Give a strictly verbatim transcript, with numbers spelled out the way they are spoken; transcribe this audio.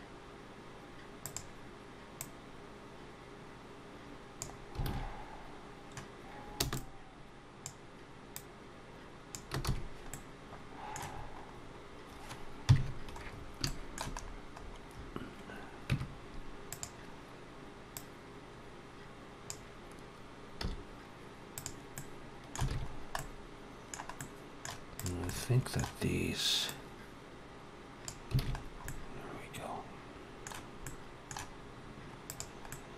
I think that these, there we go.